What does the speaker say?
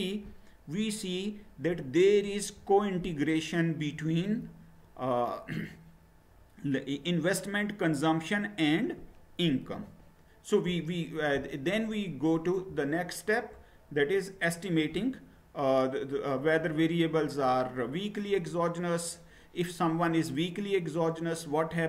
we see that there is co-integration between investment, consumption and income. So then we go to the next step, that is estimating whether variables are weakly exogenous. If someone is weakly exogenous, what happens?